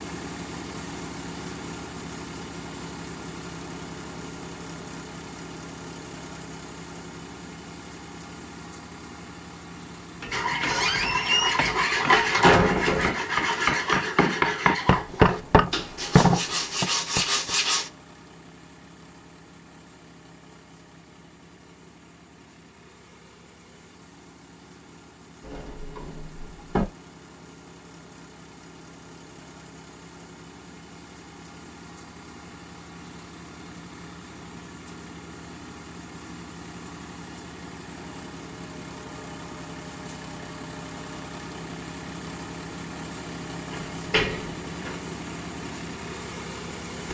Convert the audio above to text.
(no speech)